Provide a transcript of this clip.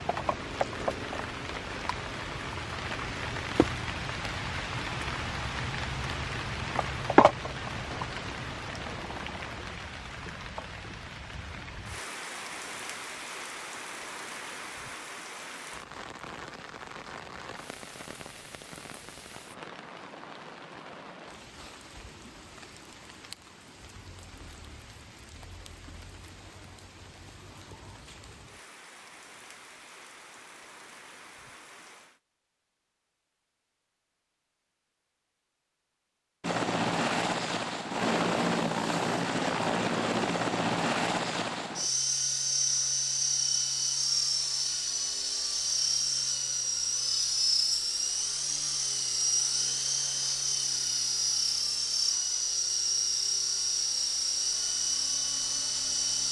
(no speech)